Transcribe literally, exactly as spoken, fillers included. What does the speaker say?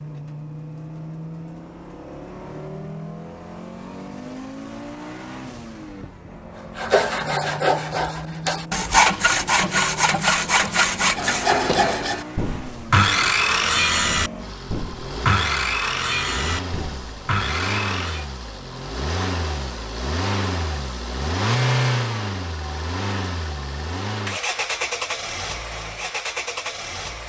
(no speech)